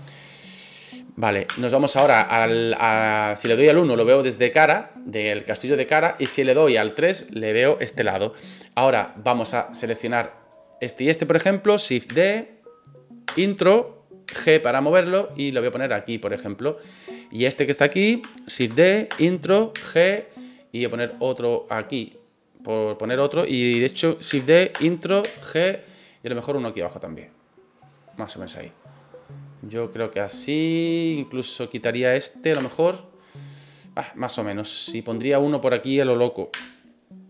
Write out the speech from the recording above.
Vale, nos vamos ahora si le doy al 1 lo veo desde cara, del castillo de cara, y si le doy al 3 le veo este lado. Ahora vamos a seleccionar este y este, por ejemplo, Shift D, Intro, G para moverlo, y lo voy a poner aquí, por ejemplo. Y este que está aquí, Shift D, Intro, G, y voy a poner otro aquí, por poner otro, y de hecho Shift D, Intro, G, y a lo mejor uno aquí abajo también. Más o menos ahí. Yo creo que así, incluso quitaría este a lo mejor, más o menos, y pondría uno por aquí a lo loco.